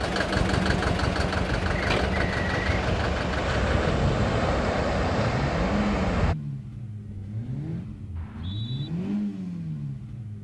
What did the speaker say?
(no speech)